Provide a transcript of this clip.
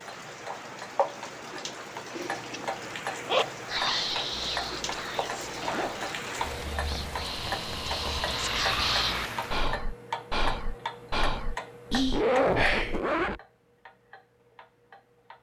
(no speech)